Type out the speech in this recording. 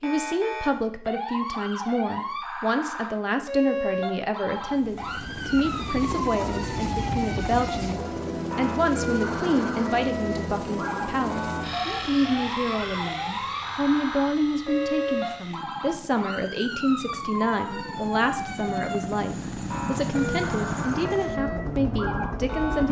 He was seen in public but a few times more, once at the last dinner party he ever attended, to meet the Prince of Wales and the King of the Belgians, and once when the Queen invited him to Buckingham Palace. "Leave me here all alone, for my darling has been taken from me." This summer of 1869, the last summer of his life, was a contented and even a happy, may be, Dickens and